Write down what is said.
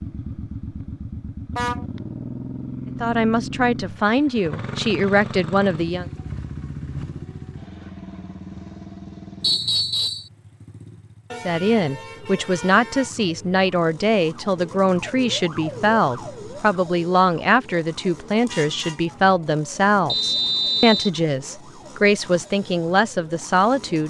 I thought I must try to find you. She erected one of the young... set in, which was not to cease night or day till the grown tree should be felled, probably long after the two planters should be felled themselves. Advantages. Grace was thinking less of the solitude